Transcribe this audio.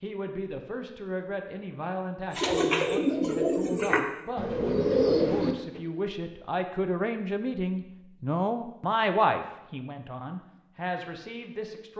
He would be the first to regret any violent action that once he had cooled off. But, of course, if you wish it, I could arrange a meeting. No, my wife," he went on, "has received this extraordinary